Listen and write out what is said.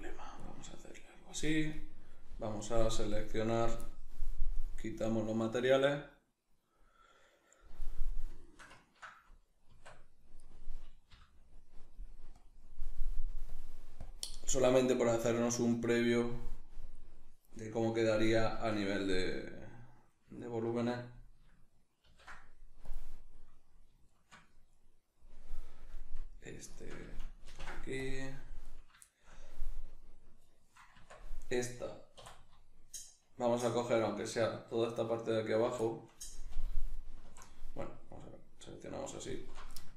problema. Vamos a hacerle algo así. Vamos a seleccionar, quitamos los materiales. Solamente por hacernos un previo de cómo quedaría a nivel de volúmenes. Aquí. Esta. Vamos a coger, aunque sea toda esta parte de aquí abajo. Bueno, vamos a ver, seleccionamos así.